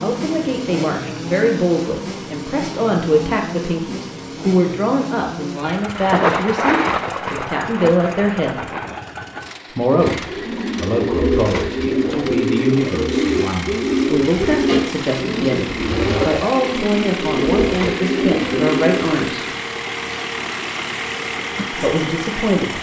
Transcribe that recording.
Out from the gate they marched, very boldly, and pressed on to attack the Pinkies, who were drawn up in line of battle to receive them, with Cap'n Bill at their head. Moreover, the local authority will be the University Lions. We will test it, suggested the other, by all pulling upon one end of this pin with our right arms. But was disappointed.